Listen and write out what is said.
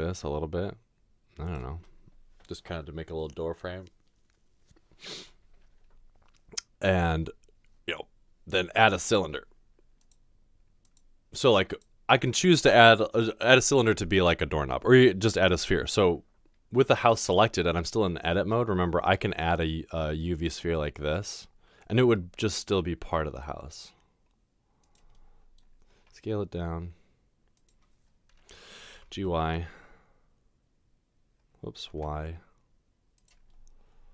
this a little bit. I don't know. Just kind of to make a little door frame. And, you know, then add a cylinder. So, like, I can choose to add a cylinder to be like a doorknob, or just add a sphere. So, with the house selected and I'm still in edit mode, remember, I can add a UV sphere like this, and it would just still be part of the house. Scale it down. GY. Whoops, Y.